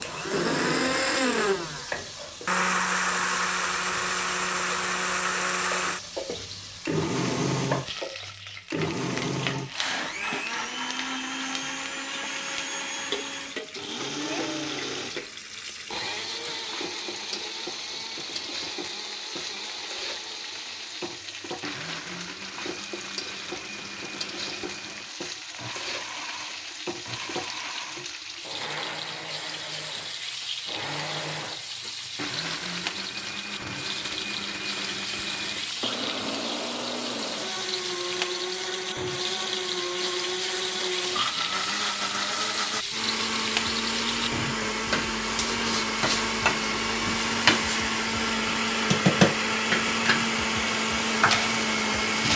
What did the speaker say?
(no speech)